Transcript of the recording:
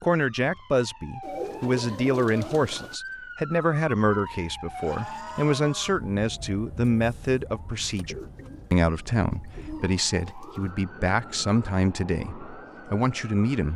Coroner Jack Busby, who is a dealer in horses, had never had a murder case before and was uncertain as to the method of procedure. Out of town, but he said he would be back sometime today. I want you to meet him